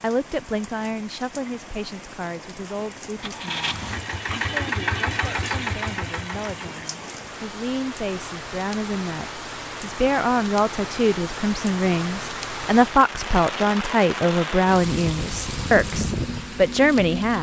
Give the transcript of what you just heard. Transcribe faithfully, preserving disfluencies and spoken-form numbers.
I looked at Blenkiron shuffling his patience cards with his old sleepy smile. He sounded just like some bandit in melodrama, his lean face as brown as a nut, his bare arms all tattooed with crimson rings, and the fox pelt drawn tight over brow and ears. "Turks! But Germany has!"